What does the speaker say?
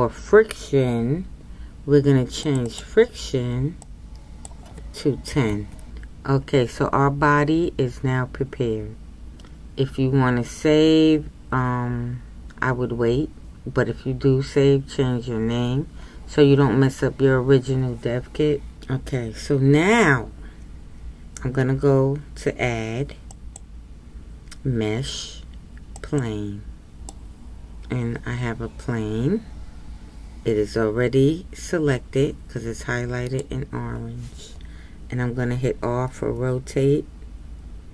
For friction, we're going to change friction to 10. Okay, so our body is now prepared. If you want to save, I would wait. But if you do save, change your name so you don't mess up your original dev kit. Okay, so now I'm going to go to add mesh plane. And I have a plane. It is already selected because it's highlighted in orange. And I'm going to hit R for rotate.